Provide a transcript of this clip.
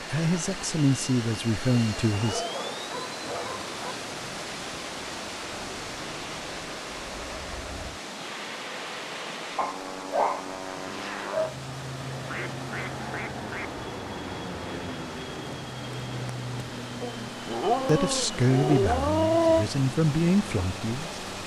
His Excellency was referring to his... that of scurvy barons risen from being flunkies.